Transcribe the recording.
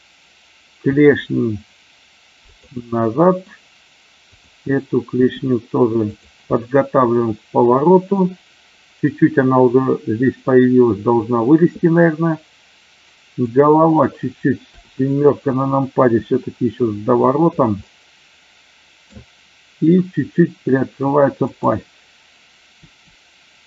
клешни назад. Эту клешню тоже подготавливаем к повороту. Чуть-чуть она уже здесь появилась, должна вылезти, наверное. Голова чуть-чуть, семерка на нампаде все-таки еще с доворотом. И чуть-чуть приоткрывается пасть.